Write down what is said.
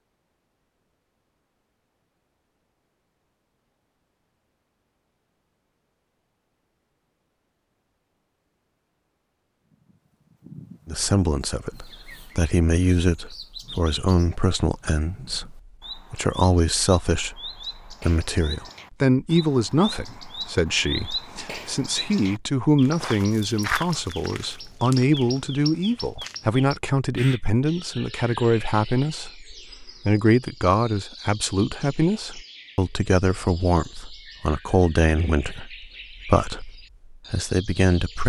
The semblance of it, that he may use it for his own personal ends, which are always selfish and material. Then evil is nothing, said she, since he to whom nothing is impossible is unable to do evil. Have we not counted independence in the category of happiness, and agreed that God is absolute happiness? Pulled together for warmth on a cold day in winter, but as they began to